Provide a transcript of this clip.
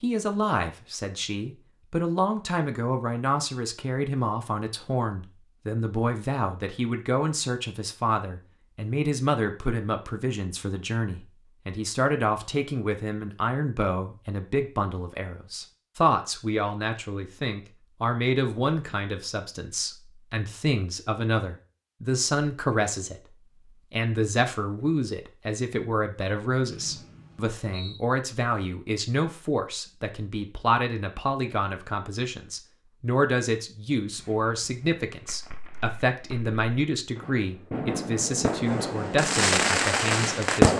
"He is alive," said she, "but a long time ago a rhinoceros carried him off on its horn." Then the boy vowed that he would go in search of his father, and made his mother put him up provisions for the journey. And he started off, taking with him an iron bow and a big bundle of arrows. Thoughts, we all naturally think, are made of one kind of substance, and things of another. The sun caresses it, and the zephyr woos it as if it were a bed of roses. The thing or its value is no force that can be plotted in a polygon of compositions, nor does its use or significance affect in the minutest degree its vicissitudes or destiny at the hands of physical